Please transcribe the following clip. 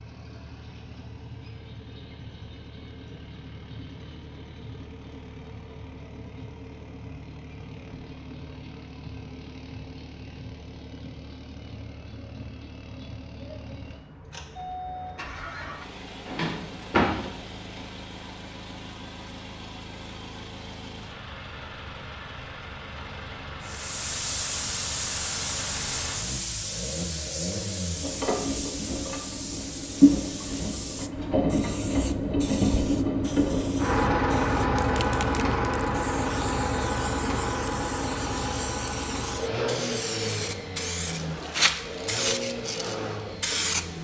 (no speech)